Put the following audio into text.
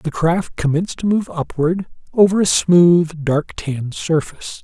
The craft commenced to move upward over a smooth, dark tan surface.